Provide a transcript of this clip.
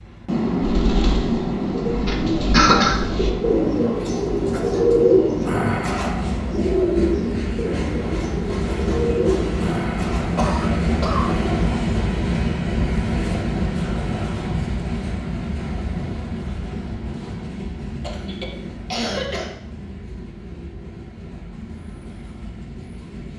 (no speech)